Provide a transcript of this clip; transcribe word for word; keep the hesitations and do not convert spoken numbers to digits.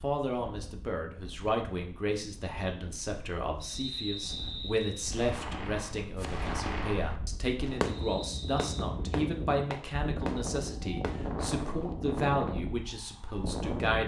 Farther on is the bird, whose right wing graces the head and sceptre of Cepheus, with its left resting over Cassiopeia. Taken in the gross does not, even by mechanical necessity, support the value which is supposed to guide